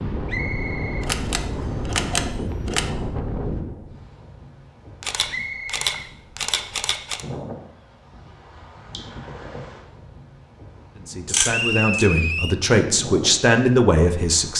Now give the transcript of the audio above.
To plan without doing are the traits which stand in the way of his success.